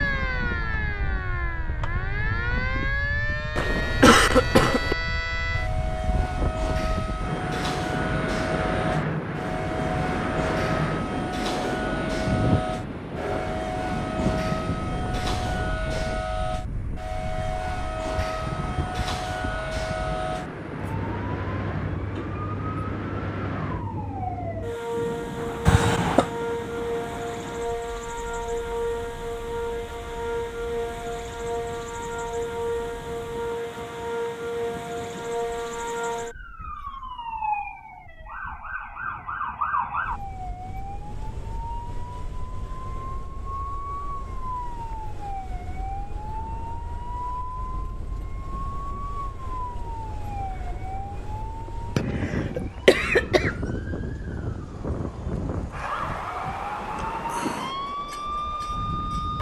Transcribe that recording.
(no speech)